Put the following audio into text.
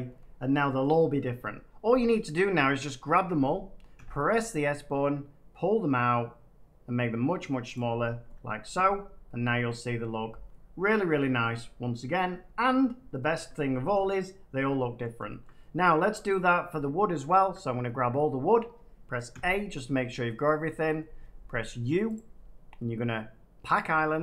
and now they'll all be different. All you need to do now is just grab them all, press the S button, pull them out, and make them much, much smaller, like so. And now you'll see they look really, really nice once again. And the best thing of all is they all look different. Now let's do that for the wood as well. So I'm going to grab all the wood, press A just to make sure you've got everything, press U, and you're going to pack island.